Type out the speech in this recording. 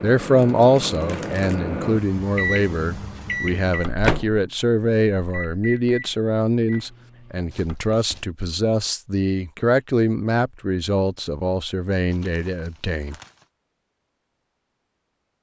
Therefrom also, and including more labor, we have an accurate survey of our immediate surroundings and can trust to possess the correctly mapped results of all surveying data obtained.